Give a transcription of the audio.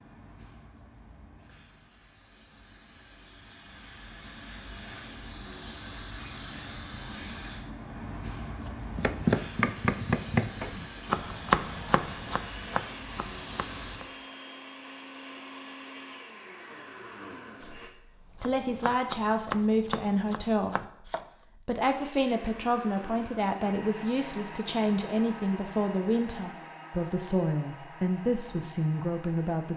to let his large house and move to an hotel. But Agrafena Petrovna pointed out that it was useless to change anything before the winter. Above the soil, and this was seen groping about the